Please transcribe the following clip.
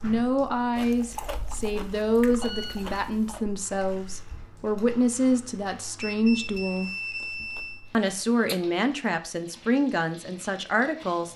No eyes, save those of the combatants themselves, were witnesses to that strange duel. Connoisseur in man-traps and spring guns and such articles,